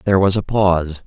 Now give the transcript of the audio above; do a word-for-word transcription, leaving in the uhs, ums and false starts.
There was a pause.